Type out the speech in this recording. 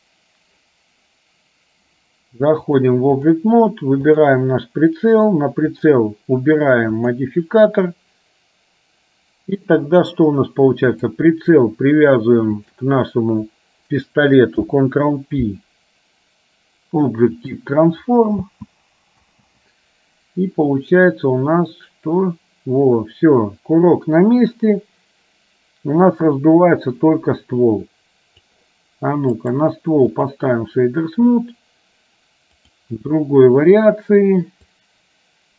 Заходим в Object Mode, выбираем наш прицел, на прицел убираем модификатор. И тогда что у нас получается? Прицел привязываем к нашему пистолету, Ctrl-P, Object Type Transform. И получается у нас что? Вот, все, курок на месте. У нас раздувается только ствол. А ну-ка, на ствол поставим Shader Smooth. Другой вариации.